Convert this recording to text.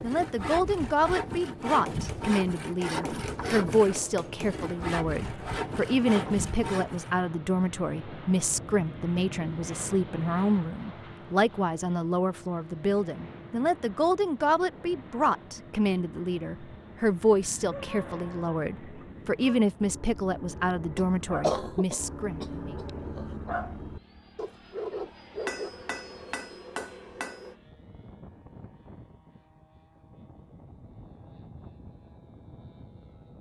Then let the golden goblet be brought, commanded the leader, her voice still carefully lowered. For even if Miss Picolet was out of the dormitory, Miss Scrimp, the matron, was asleep in her own room, likewise on the lower floor of the building. Then let the golden goblet be brought, commanded the leader, her voice still carefully lowered. For even if Miss Picolet was out of the dormitory, Miss Scrimp.